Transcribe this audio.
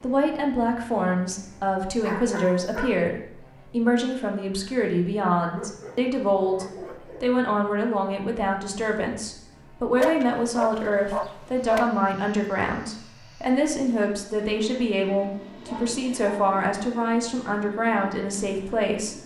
The white and black forms of two inquisitors appeared, emerging from the obscurity beyond. They went onward along it without disturbance, but where they met with solid earth, they dug a mine underground, and this in hopes that they should be able to proceed so far as to rise from underground in a safe place,